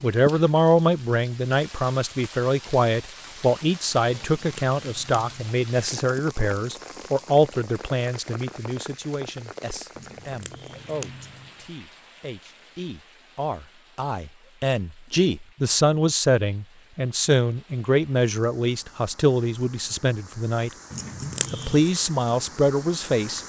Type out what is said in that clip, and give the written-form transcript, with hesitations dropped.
Whatever the morrow might bring, the night promised to be fairly quiet, while each side took account of stock and made necessary repairs, or altered their plans to meet the new situation. SMOTHERING. The sun was setting, and soon, in great measure at least, hostilities would be suspended for the night. A pleased smile spread over his face